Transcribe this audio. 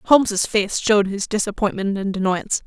Holmes's face showed his disappointment and annoyance.